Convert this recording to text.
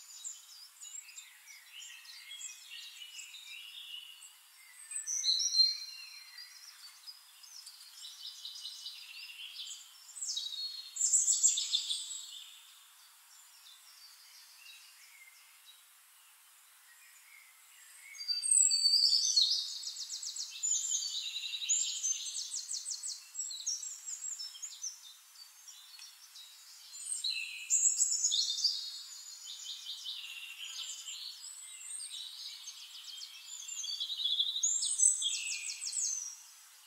(no speech)